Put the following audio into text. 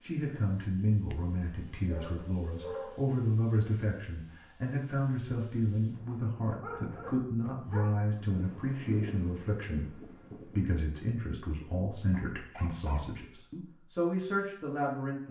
She had come to mingle romantic tears with Laura's over the lover's defection, and had found herself dealing with a heart that could not rise to an appreciation of affliction, because its interest was all centred in sausages. So we searched the labyrinth